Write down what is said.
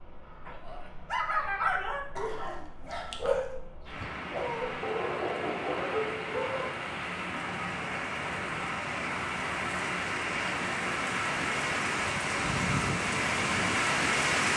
(no speech)